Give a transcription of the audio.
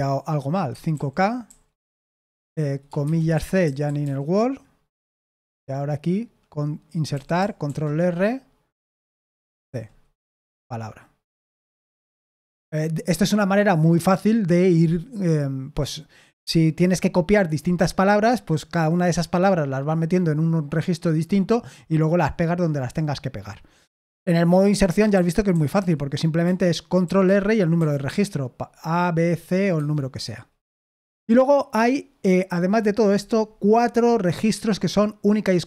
algo mal. 5K. Comillas C, ya ni en el Word. Y ahora aquí, con insertar, control R, C. Palabra. Esta es una manera muy fácil de ir, pues, si tienes que copiar distintas palabras, pues cada una de esas palabras las vas metiendo en un registro distinto y luego las pegas donde las tengas que pegar. En el modo inserción ya has visto que es muy fácil, porque simplemente es control R y el número de registro, A, B, C o el número que sea. Y luego hay, además de todo esto, 4 registros que son única y